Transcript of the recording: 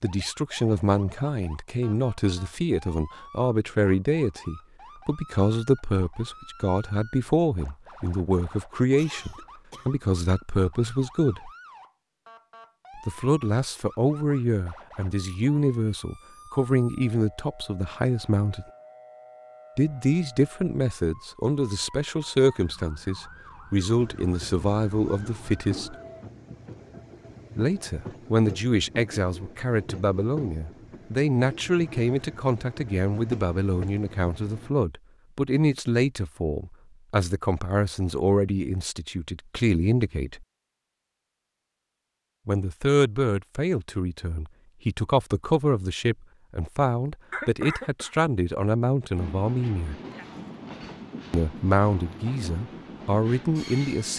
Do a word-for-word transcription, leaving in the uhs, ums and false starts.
The destruction of mankind came not as the fiat of an arbitrary deity, but because of the purpose which God had before him in the work of creation, and because that purpose was good. The flood lasts for over a year and is universal, covering even the tops of the highest mountain. Did these different methods, under the special circumstances, result in the survival of the fittest? Later, when the Jewish exiles were carried to Babylonia, they naturally came into contact again with the Babylonian account of the flood, but in its later form, as the comparisons already instituted clearly indicate. When the third bird failed to return, he took off the cover of the ship and found that it had stranded on a mountain of Armenia. The mound at Giza are written in the